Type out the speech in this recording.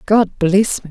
God bless me.